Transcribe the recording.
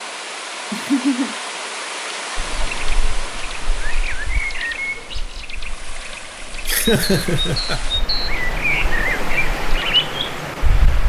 (no speech)